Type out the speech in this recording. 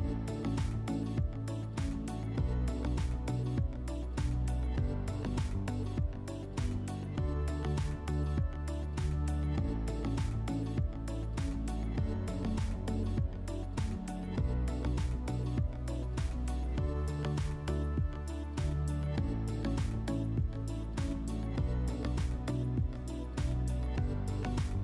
(no speech)